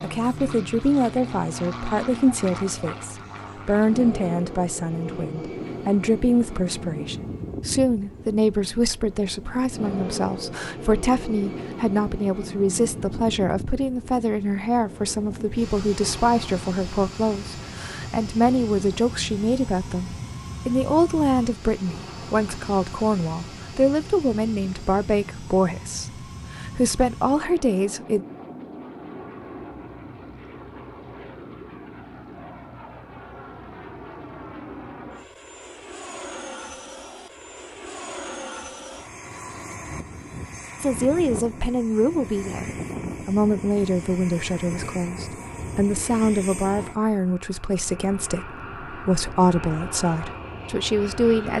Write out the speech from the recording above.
A cap with a drooping leather visor partly concealed his face, burned and tanned by sun and wind, and dripping with perspiration. Soon, the neighbors whispered their surprise among themselves, for Tephany had not been able to resist the pleasure of putting the feather in her hair for some of the people who despised her for her poor clothes, and many were the jokes she made about them. In the old land of Brittany, once called Cornwall, there lived a woman named Barbaik Bourhis, who spent all her days Cecilia's of Pen and Rue will be there. A moment later, the window shutter was closed, and the sound of a bar of iron which was placed against it was audible outside. That's what she was doing, and